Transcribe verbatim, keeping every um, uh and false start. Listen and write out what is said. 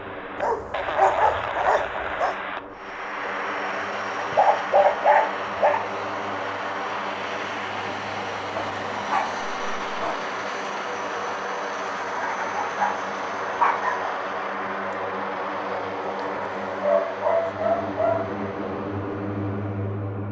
(no speech)